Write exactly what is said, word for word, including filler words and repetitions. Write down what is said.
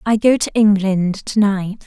I go to England tonight.